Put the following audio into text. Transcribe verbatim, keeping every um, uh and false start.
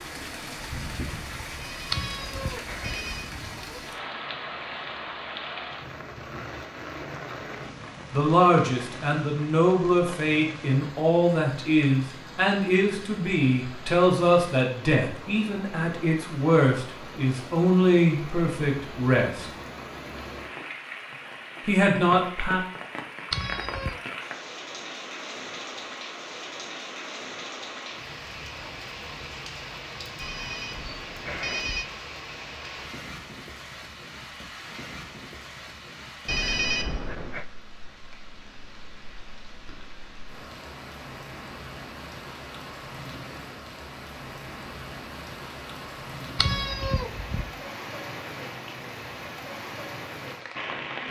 The largest and the nobler fate in all that is and is to be tells us that death, even at its worst, is only perfect rest. He had not passed.